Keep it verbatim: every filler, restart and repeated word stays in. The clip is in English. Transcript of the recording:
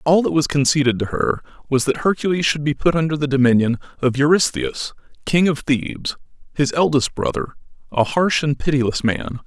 All that was conceded to her was that Hercules should be put under the dominion of Eurystheus, king of Thebes, his eldest brother, a harsh and pitiless man